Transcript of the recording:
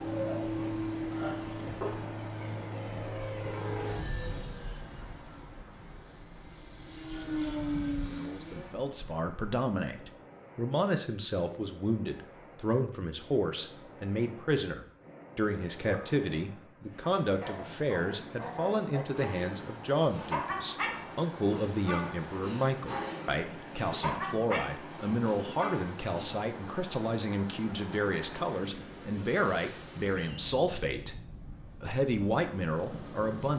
The feldspar predominate. Romanus himself was wounded, thrown from his horse, and made prisoner. During his captivity, the conduct of affairs had fallen into the hands of John Ducas, uncle of the young Emperor Michael. Calcium fluoride, a mineral harder than calcite and crystallizing in cubes of various colors, and barite, barium sulfate, a heavy white mineral, are abundant.